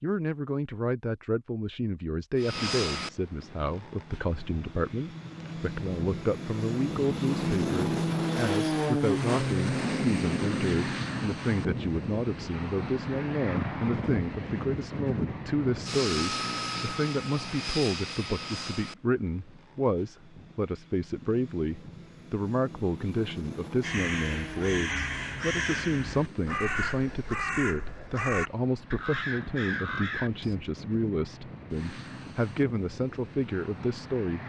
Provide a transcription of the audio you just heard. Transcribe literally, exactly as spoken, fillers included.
"You're never going to ride that dreadful machine of yours day after day," said Miss Howe of the costume department. Bechamel looked up from the week-old newspaper as, without knocking, Stephen entered. And the thing that you would not have seen about this young man, and the thing of the greatest moment to this story, the thing that must be told if the book is to be written, was, let us face it bravely, the remarkable condition of this young man's legs. Let us assume something of the scientific spirit, the hard, almost professional tone of the conscientious realist, then have given the central figure of this story